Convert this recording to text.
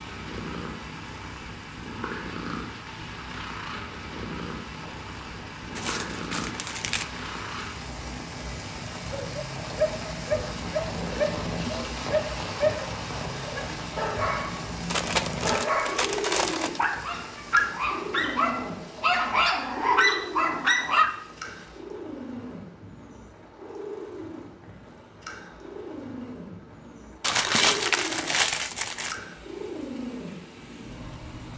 (no speech)